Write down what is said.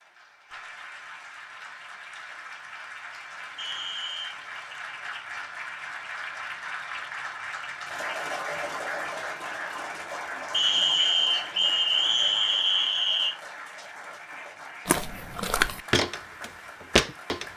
(no speech)